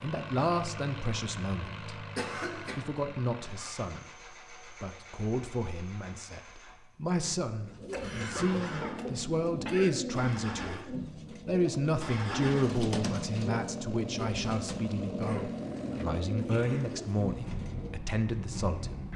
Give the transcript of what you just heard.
In that last and precious moment, he forgot not his son, but called for him and said, "My son, see, this world is transitory. There is nothing durable but in that to which I shall speedily go." Rising early next morning, attended the Sultan,